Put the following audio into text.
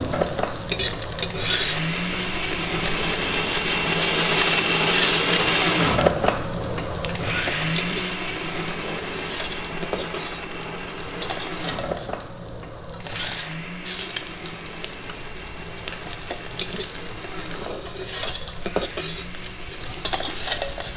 (no speech)